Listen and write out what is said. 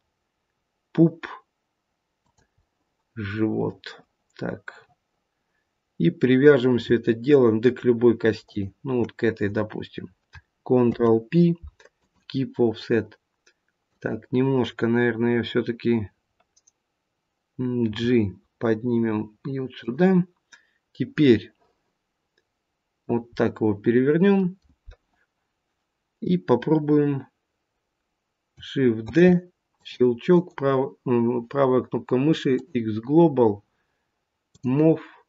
пуп, живот. Так. И привяжем все это дело к любой кости. Ну вот к этой, допустим. Ctrl-P, Keep Offset. Так, немножко, наверное, все-таки G поднимем и вот сюда. Теперь вот так его перевернем. И попробуем Shift-D, щелчок, правая кнопка мыши, X Global, Move,